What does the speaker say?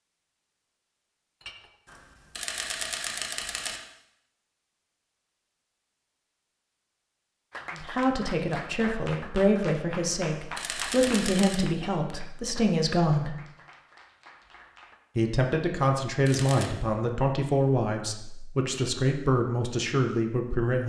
How to take it up cheerfully, bravely for his sake, looking to him to be helped, the sting is gone. He attempted to concentrate his mind upon the 24 wives, which this great bird most assuredly would permit